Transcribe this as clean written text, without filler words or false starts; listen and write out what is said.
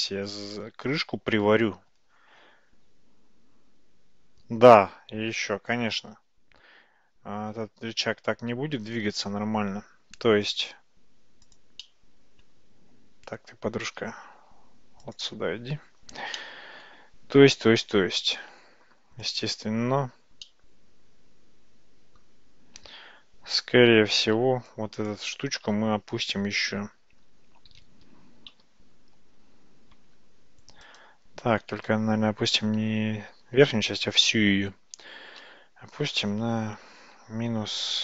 Я крышку приварю. Да, и еще, конечно. Этот рычаг так не будет двигаться нормально. То есть... Так, ты, подружка, вот сюда иди. То есть. Естественно, скорее всего, вот эту штучку мы опустим еще. Так, только, наверное, опустим не верхнюю часть, а всю ее. Опустим на минус